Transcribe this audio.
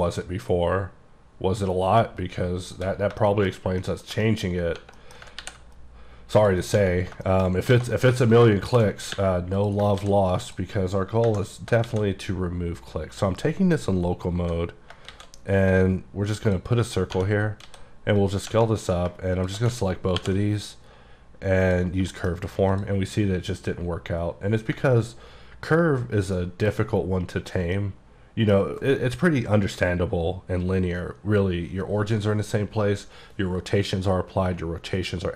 was it before? Was it a lot? Because that probably explains us changing it. Sorry to say, if it's 1 million clicks, no love lost, because our goal is definitely to remove clicks. So I'm taking this in local mode, and we're just going to put a circle here, and we'll just scale this up, and I'm just going to select both of these and use curve to form, and we see that it just didn't work out. And it's because curve is a difficult one to tame. You know, it's pretty understandable and linear. Really, your origins are in the same place, your rotations are applied, your rotations are